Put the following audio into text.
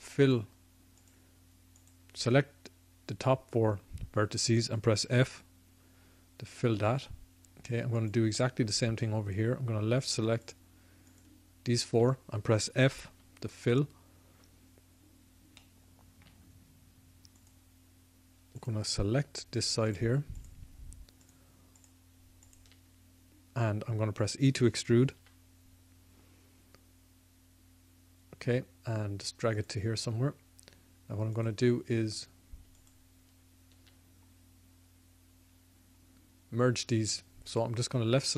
fill, select the top 4 vertices and press F to fill that. Okay, I'm going to do exactly the same thing over here. I'm going to left select these 4 and press F to fill. I'm going to select this side here and I'm going to press E to extrude. Okay, and just drag it to here somewhere. And what I'm going to do is merge these. So I'm just going to left select